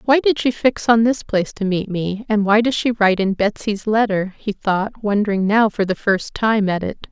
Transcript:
Why did she fix on this place to meet me, and why does she write in Betsy's letter, he thought, wondering now for the first time at it.